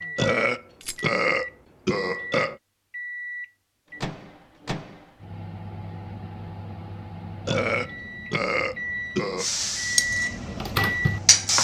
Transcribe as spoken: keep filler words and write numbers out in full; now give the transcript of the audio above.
Uh, uh, uh.